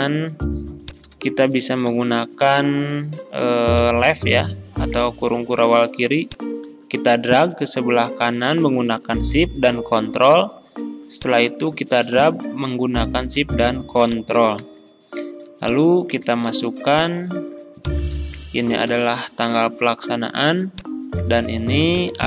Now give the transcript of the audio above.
kita bisa menggunakan left ya, atau kurung kurawal kiri. Kita drag ke sebelah kanan menggunakan shift dan control. Setelah itu kita drag menggunakan shift dan control. Lalu kita masukkan, ini adalah tanggal pelaksanaan dan ini